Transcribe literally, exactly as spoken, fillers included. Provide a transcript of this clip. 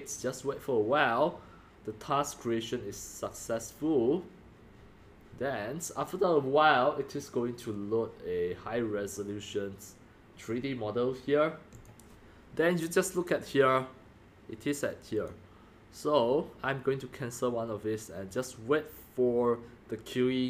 Just wait for a while. The task creation is successful. Then after a while, it is going to load a high resolution three D model here. Then you just look at here, it is at here. So I'm going to cancel one of these and just wait for the queuing